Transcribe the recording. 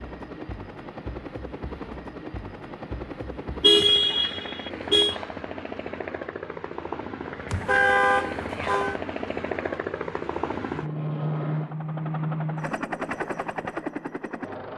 (no speech)